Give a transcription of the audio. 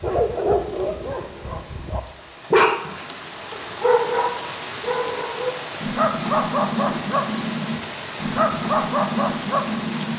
(no speech)